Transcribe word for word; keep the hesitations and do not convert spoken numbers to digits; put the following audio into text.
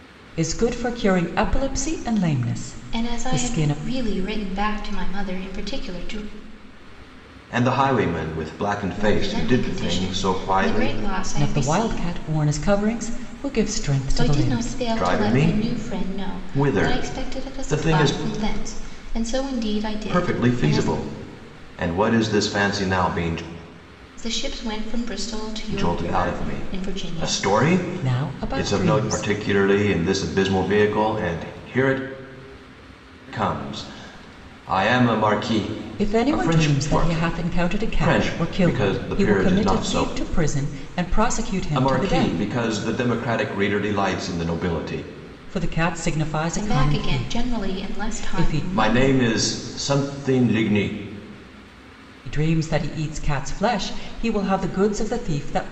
is good for curing epilepsy and lameness. And as I had of... really written back to my mother in particular to... And the highwayman with blackened face who did the thing so quietly. And if the wildcat worn as coverings will give strength so to the limbs. So I did not fail Driving to let me? my new friend know Whither? that I expected it as the a thing is from thence. And so indeed I did. Perfectly feasible. And, and what is this fancy now being... The ships went from Bristol to jolted out of me. In Virginia. A story? Now about It's of note particularly in this abysmal vehicle, and here it comes. I am a marquis. If anyone dreams that he hath encountered a cat French, or killed him, he will commit a thief so. to prison and prosecute him a to the death. A marquis, because the democratic reader delights in the nobility. For the cat signifies a common back again, generally in less time. If he, My name is something Ligny. He dreams that he eats cat's flesh, he will have the goods of the thief that